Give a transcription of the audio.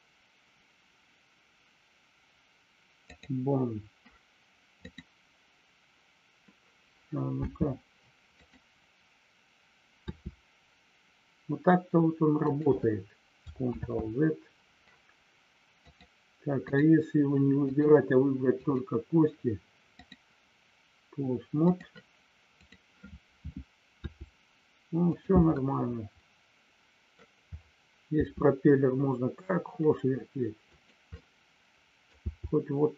Bun. Ну-ка. Вот так-то вот он работает. Ctrl-Z. Так, а если его не выбирать, а выбрать только кости, Close. Ну, все нормально. Здесь пропеллер можно как хочешь вертеть. Хоть вот